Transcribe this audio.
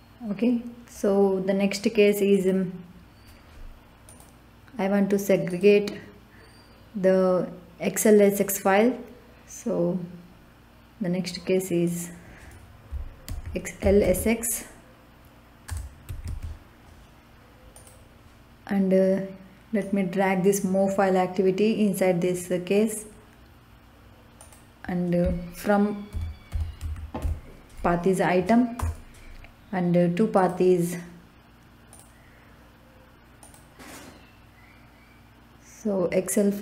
Okay, so the next case is I want to segregate the XLSX file. So the next case is XLSX, and let me drag this move file activity inside this case, and from path is item, and to path is, so Excel